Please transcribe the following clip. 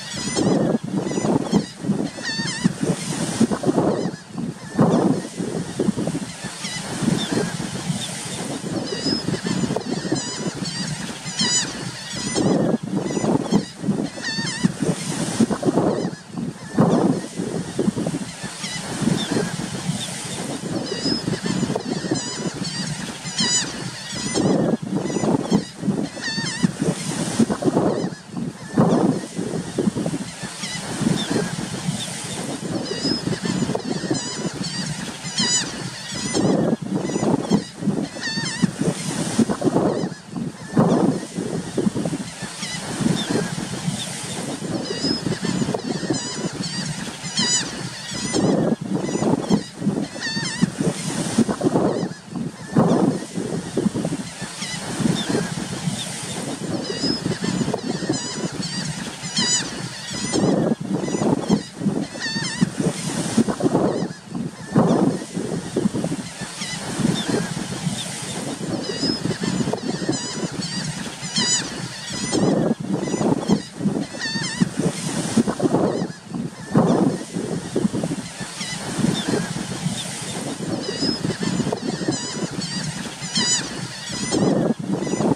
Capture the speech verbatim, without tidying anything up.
(no speech)